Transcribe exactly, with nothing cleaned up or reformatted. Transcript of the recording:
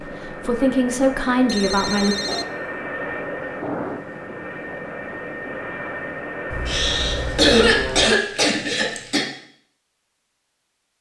for thinking so kindly about my...